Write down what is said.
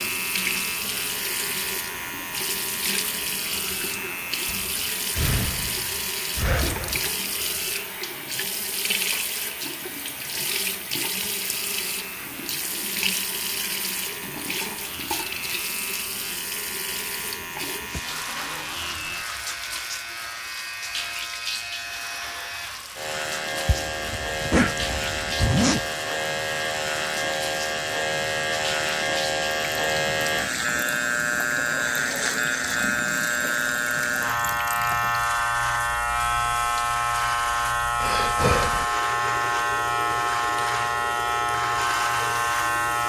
(no speech)